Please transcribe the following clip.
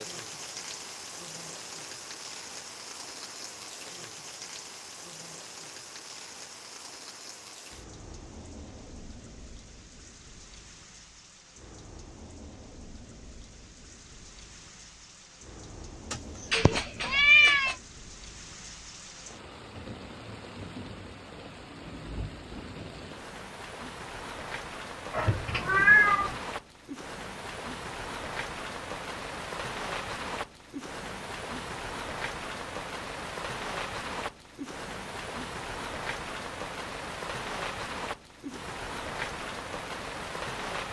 (no speech)